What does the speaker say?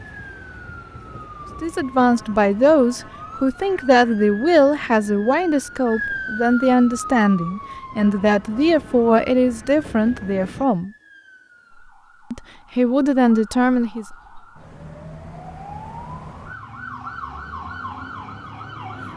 It is advanced by those who think that the will has a wider scope than the understanding, and that therefore it is different therefrom. He would then determine his